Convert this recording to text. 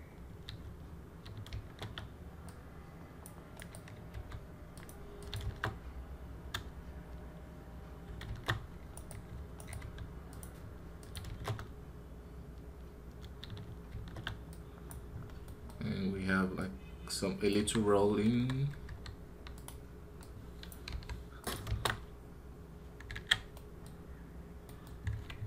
And we have like some little rolling.